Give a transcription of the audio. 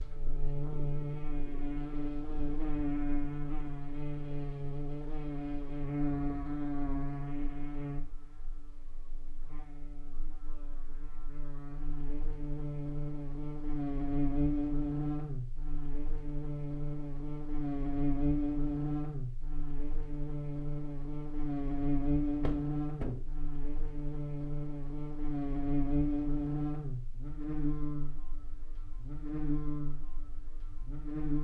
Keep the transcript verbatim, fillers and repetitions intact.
(no speech)